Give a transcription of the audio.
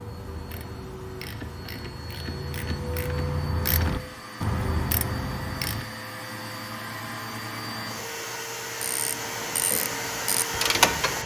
(no speech)